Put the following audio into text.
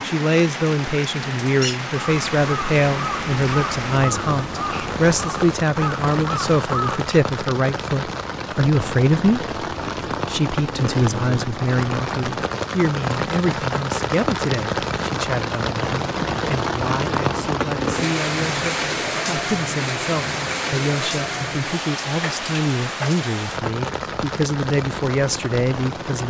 She lay as though impatient and weary, her face rather pale, and her lips and eyes hot, restlessly tapping the arm of the sofa with the tip of her right foot. "Are you afraid of me?" She peeped into his eyes with merry mockery. "Dear me, everything comes together today," she chatted on. "And why I am so glad to see you, Alyosha. I couldn't say myself. Alyosha, I've been thinking all this time you were angry with me, because of the day before yesterday, because of